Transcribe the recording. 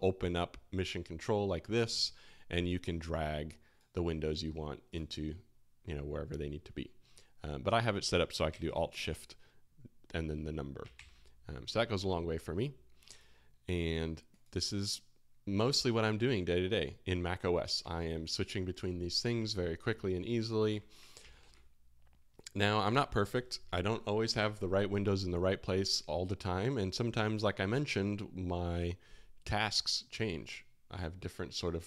open up Mission Control like this, and you can drag the windows you want into, you know, wherever they need to be. But I have it set up so I can do Alt-Shift and then the number. So that goes a long way for me. And this is mostly what I'm doing day to day in Mac OS. I am switching between these things very quickly and easily. Now, I'm not perfect. I don't always have the right windows in the right place all the time. And sometimes, like I mentioned, my tasks change. I have different sort of